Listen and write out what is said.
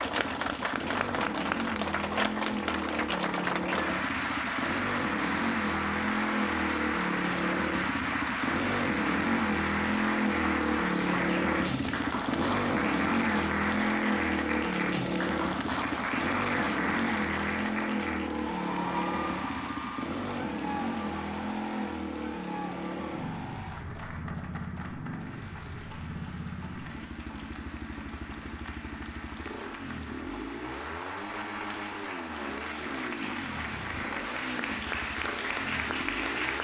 (no speech)